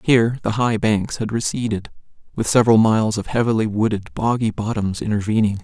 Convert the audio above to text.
Here, the high banks had receded, with several miles of heavily wooded, boggy bottoms intervening.